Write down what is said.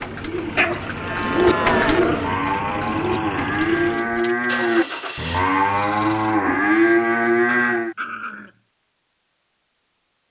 (no speech)